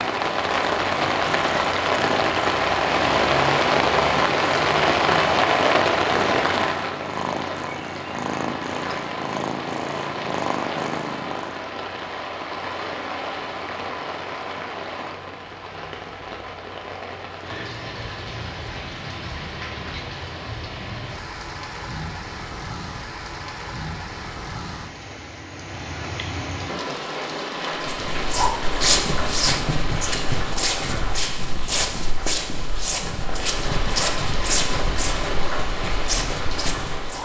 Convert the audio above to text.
(no speech)